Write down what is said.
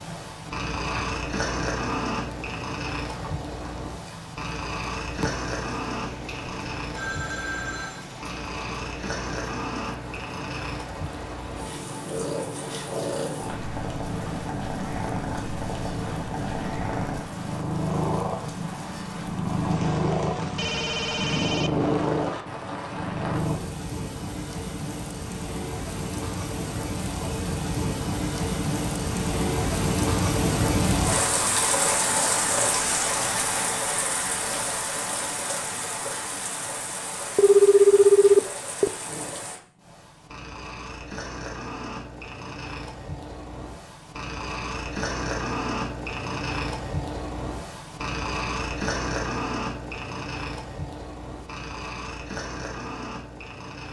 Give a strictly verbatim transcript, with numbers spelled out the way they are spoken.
(no speech)